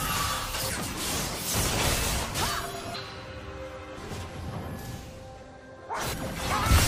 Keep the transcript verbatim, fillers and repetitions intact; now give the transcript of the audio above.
(no speech)